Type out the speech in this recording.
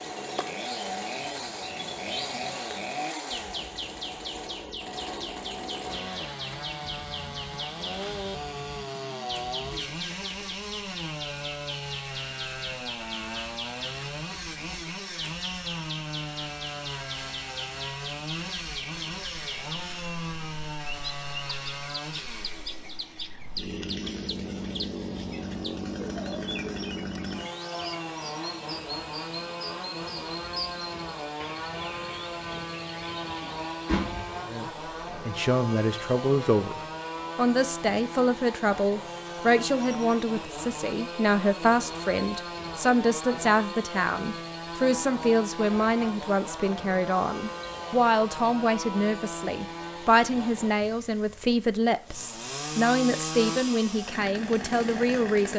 and show him that his trouble is over. On this day, full of her trouble, Rachel had wandered with Sissy, now her fast friend, some distance out of the town, through some fields where mining had once been carried on, while Tom waited nervously, biting his nails and with fevered lips, knowing that Stephen, when he came, would tell the real reason